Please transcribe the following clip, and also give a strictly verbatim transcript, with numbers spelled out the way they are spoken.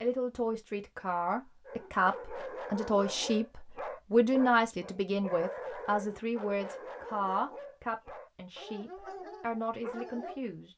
a little toy street car, a cup, and a toy sheep would do nicely to begin with, as the three words car, cup, and sheep are not easily confused.